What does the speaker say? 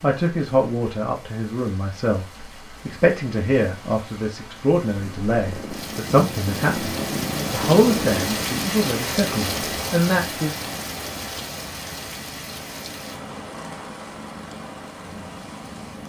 I took his hot water up to his room myself, expecting to hear, after this extraordinary delay, that something had happened. The whole affair was already settled, and that is...